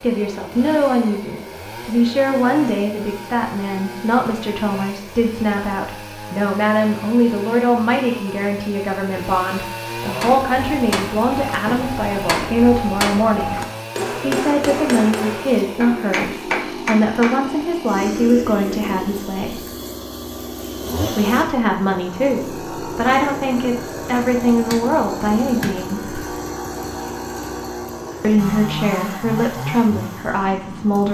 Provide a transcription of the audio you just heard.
Give yourself no uneasiness. To be sure, one day the big fat man, not Mr. Chalmers, did snap out, "No, madam, only the Lord Almighty can guarantee a government bond. The whole country may be blown to atoms by a volcano tomorrow morning." He said that the money was his, not hers, and that for once in his life he was going to have his way. We have to have money too, but I don't think it's everything in the world by any means. In her chair, her lips trembling, her eyes smoldering.